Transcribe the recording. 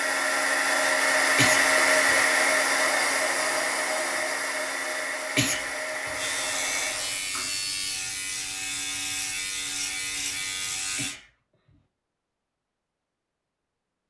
(no speech)